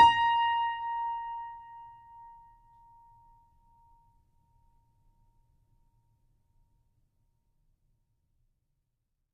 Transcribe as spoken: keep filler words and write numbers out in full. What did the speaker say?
(no speech)